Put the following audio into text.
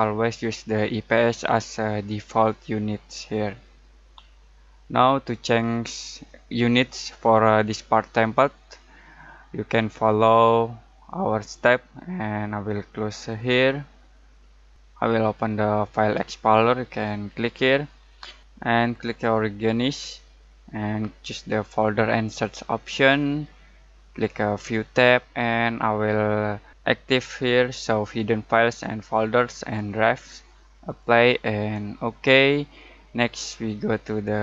always use the IPS as a default units here. Now to change units for this part template, you can follow our step, and I will close here. I will open the file explorer. You can click here and click Origins and choose the folder and search option. Click a view tab, and I will active here show hidden files and folders and drives. Apply and OK. Next we go to the